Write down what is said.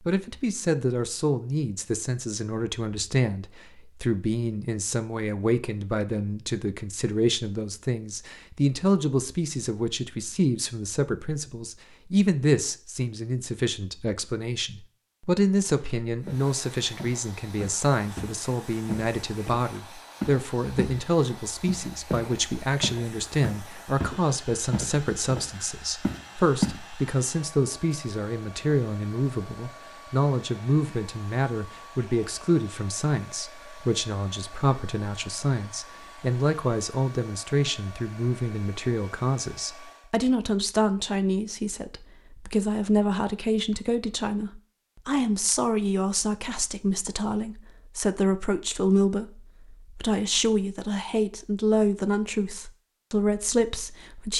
But if it be said that our soul needs the senses in order to understand, through being in some way awakened by them to the consideration of those things, the intelligible species of which it receives from the separate principles, even this seems an insufficient explanation. But in this opinion, no sufficient reason can be assigned for the soul being united to the body. Therefore, the intelligible species by which we actually understand are caused by some separate substances. First, because since those species are immaterial and immovable, knowledge of movement and matter would be excluded from science, which knowledge is proper to natural science, and likewise all demonstration through moving and material causes. I do not understand Chinese, he said, because I have never had occasion to go to China. I am sorry you are sarcastic, Mr. Tarling, said the reproachful Milburgh, but I assure you that I hate and loathe an untruth. The red slips, which